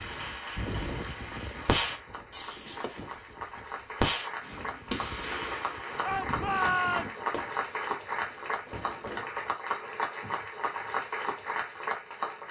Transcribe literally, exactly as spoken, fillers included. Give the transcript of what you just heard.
(no speech)